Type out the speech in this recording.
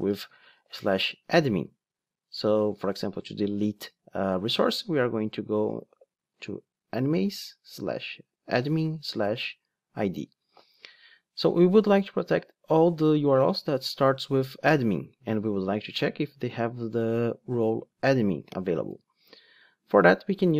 with /admin. So for example, to delete a resource, we are going to go to animaze /admin/id. So we would like to protect all the URLs that starts with admin, and we would like to check if they have the role admin available. For that, we can